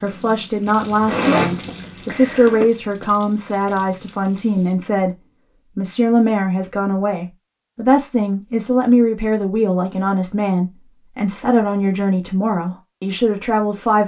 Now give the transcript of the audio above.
Her flush did not last long. The sister raised her calm, sad eyes to Fantine and said, "Monsieur le Maire has gone away. The best thing is to let me repair the wheel like an honest man, and set out on your journey tomorrow. You should have travelled 5